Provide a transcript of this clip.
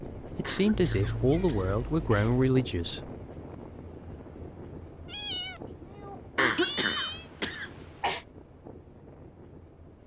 It seemed as if all the world were growing religious.